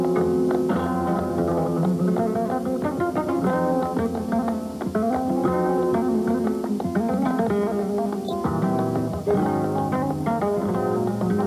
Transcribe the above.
(no speech)